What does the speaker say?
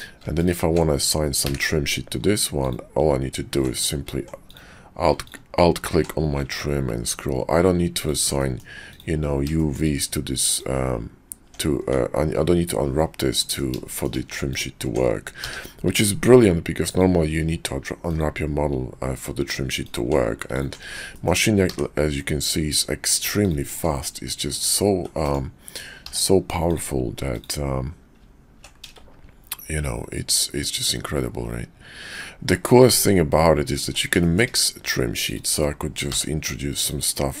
And then if I want to assign some trim sheet to this one, all I need to do is simply alt click on my trim and scroll. I don't need to assign, you know, UVs to this, I don't need to unwrap this for the trim sheet to work, which is brilliant, because normally you need to unwrap your model for the trim sheet to work. And Machine, as you can see, is extremely fast. It's just so so powerful that you know, it's just incredible, right? The coolest thing about it is that you can mix trim sheets. So I could just introduce some stuff